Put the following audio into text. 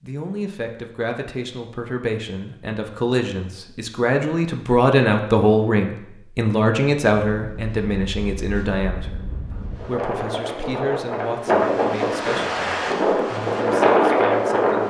The only effect of gravitational perturbation and of collisions is gradually to broaden out the whole ring, enlarging its outer and diminishing its inner diameter, where Professors Peters and Watson made a special